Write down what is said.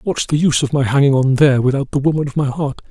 What's the use of my hanging on there without the woman of my heart?